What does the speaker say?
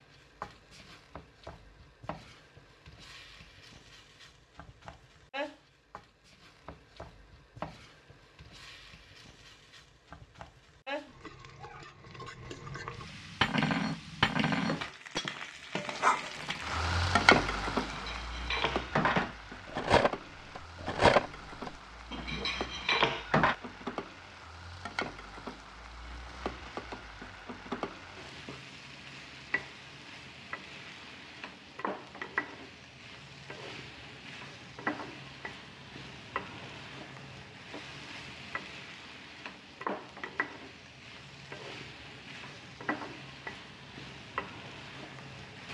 (no speech)